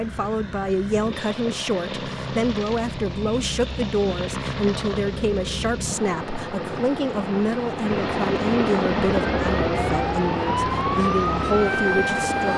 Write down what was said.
followed by a yell cut him short. Then blow after blow shook the doors until there came a sharp snap, a clinking of metal, and a triangular bit of iron fell inwards, leaving a hole through which it struck.